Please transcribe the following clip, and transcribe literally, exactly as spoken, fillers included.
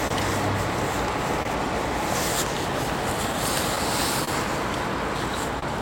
(no speech)